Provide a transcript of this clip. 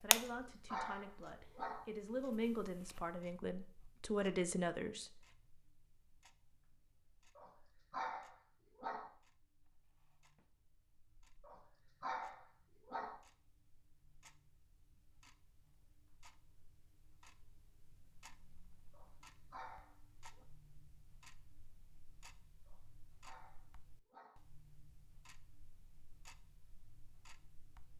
but I belong to Teutonic blood. It is little mingled in this part of England to what it is in others.